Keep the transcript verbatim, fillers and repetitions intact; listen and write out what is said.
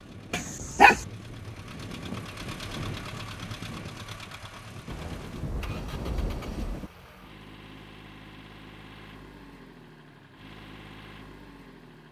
(no speech)